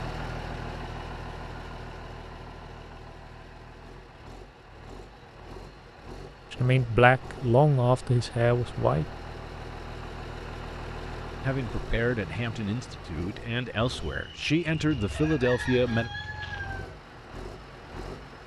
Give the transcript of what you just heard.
Which remained black long after his hair was white. Having prepared at Hampton Institute and elsewhere, she entered the Philadelphia